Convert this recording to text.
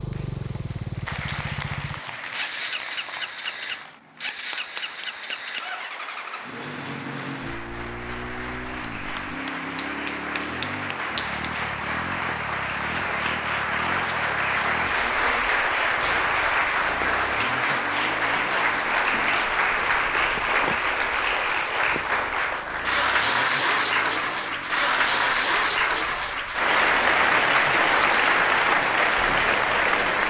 (no speech)